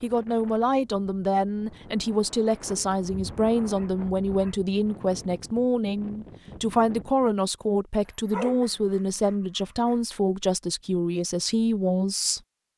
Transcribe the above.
He got no more light on them then, and he was still exercising his brains on them when he went to the inquest next morning, to find the coroner's court packed to the doors with an assemblage of townsfolk just as curious as he was.